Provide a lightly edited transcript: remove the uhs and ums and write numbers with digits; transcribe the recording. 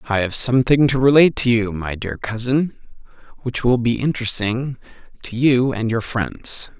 I have something to relate to you, my dear cousin, which will be interesting to you and your friends.